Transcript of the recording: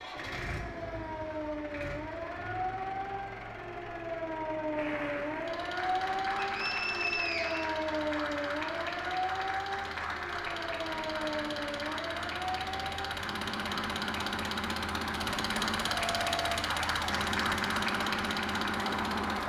(no speech)